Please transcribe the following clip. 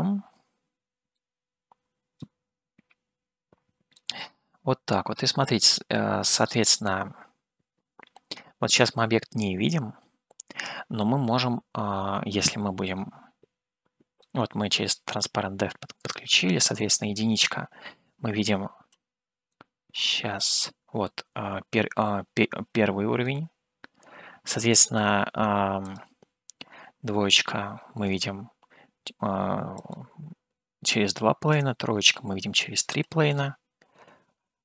Вот так вот. И смотрите, соответственно, вот сейчас мы объект не видим, но мы можем, если мы будем... Вот мы через Transparent Def подключили, соответственно, единичка. Мы видим сейчас вот первый уровень. Соответственно, двоечка мы видим через 2 плейна, троечка мы видим через 3 плейна.